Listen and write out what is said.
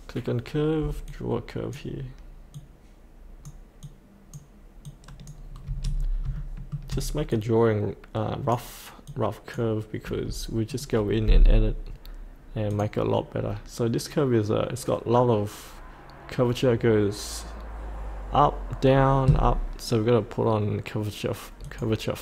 Click on curve, draw a curve here. Just make a drawing rough curve, because we just go in and edit and make it a lot better. So this curve is it's got a lot of curvature, goes up, down, up. So we're gonna put on curvature